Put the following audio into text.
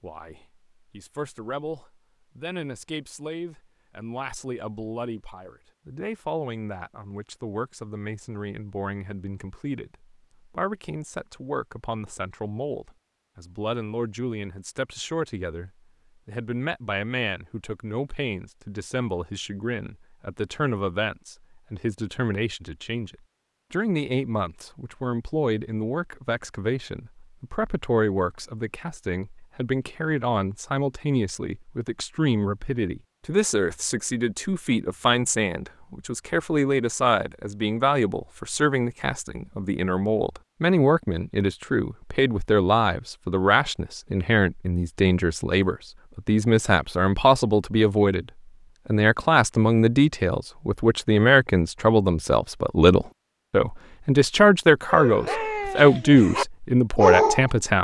Why, he's first a rebel, then an escaped slave, and lastly a bloody pirate. The day following that on which the works of the masonry and boring had been completed, Barbicane set to work upon the central mold. As Blood and Lord Julian had stepped ashore together, they had been met by a man who took no pains to dissemble his chagrin at the turn of events and his determination to change it. During the 8 months which were employed in the work of excavation, the preparatory works of the casting had been carried on simultaneously with extreme rapidity. To this earth succeeded 2 feet of fine sand, which was carefully laid aside as being valuable for serving the casting of the inner mold. Many workmen, it is true, paid with their lives for the rashness inherent in these dangerous labors, but these mishaps are impossible to be avoided, and they are classed among the details with which the Americans trouble themselves but little, and discharge their cargoes without dues in the port at Tampa Town.